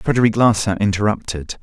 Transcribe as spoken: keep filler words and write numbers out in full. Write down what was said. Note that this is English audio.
Frederic Larsan interrupted.